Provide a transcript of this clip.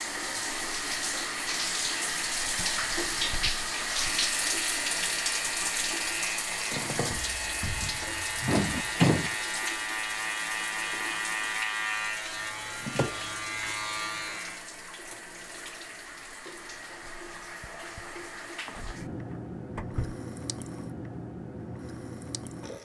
(no speech)